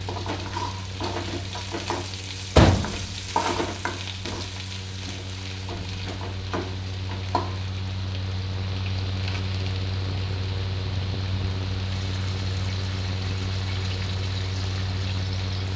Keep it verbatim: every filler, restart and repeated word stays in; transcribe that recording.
(no speech)